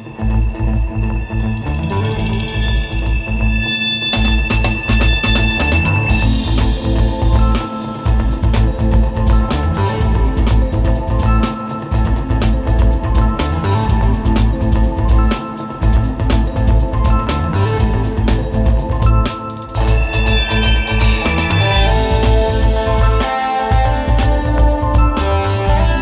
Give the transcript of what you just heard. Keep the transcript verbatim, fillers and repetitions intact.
(no speech)